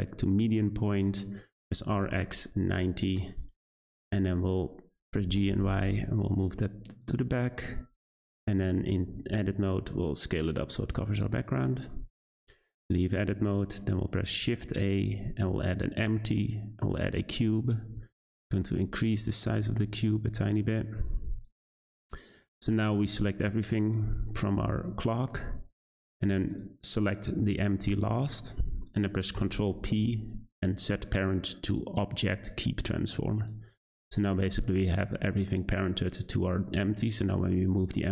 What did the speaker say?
back to median point is RX 90, and then we'll press G and Y and we'll move that to the back, and then in edit mode we'll scale it up so it covers our background. Leave edit mode, then we'll press Shift A and we'll add an empty, and we'll add a cube. I'm going to increase the size of the cube a tiny bit. So now we select everything from our clock and then select the empty last, and then press Ctrl P and set parent to object keep transform. So now basically we have everything parented to our empty. So now when we move the